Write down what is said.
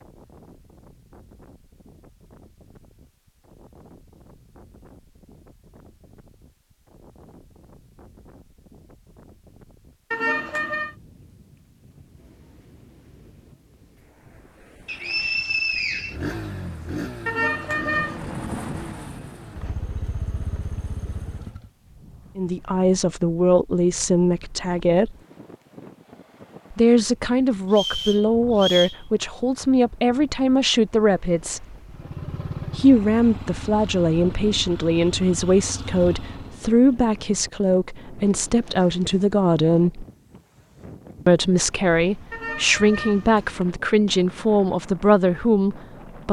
In the eyes of the worldly Sim MacTaggart, there's a kind of rock below water which holds me up every time I shoot the rapids. He rammed the flageolet impatiently into his waistcoat, threw back his cloak, and stepped out into the garden. But Miss Carey, shrinking back from the cringing form of the brother whom,